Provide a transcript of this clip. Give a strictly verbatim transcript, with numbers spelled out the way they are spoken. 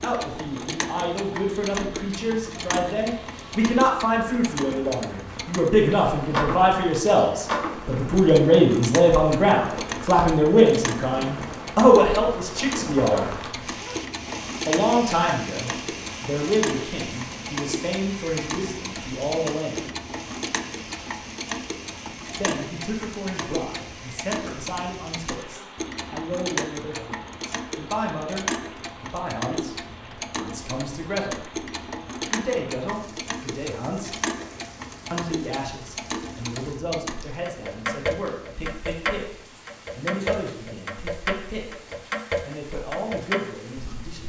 out with you, you idle, good-for-nothing creatures, cried they. We cannot find food for you any longer. You are big enough and can provide for yourselves. But the poor young ravens lay upon the ground, flapping their wings and crying, oh, what helpless chicks we are. A long time ago, there lived a king who was famed for his wisdom through all the land. Then he took her for his bride and set her beside him on his horse, and rode away with her hands. Goodbye, mother. Goodbye, Hans. This comes to Gretel. Good day, Gretel. Good day, Hans. Under the ashes, and the little doves put their heads down and said the word, pick, pick, pick. And then the others began, pick, pick, pick. And they put all the good